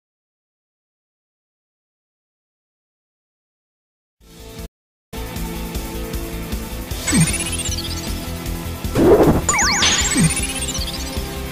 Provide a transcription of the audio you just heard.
(no speech)